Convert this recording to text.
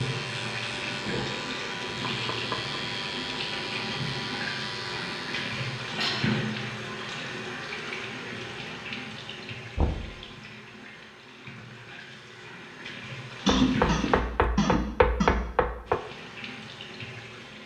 (no speech)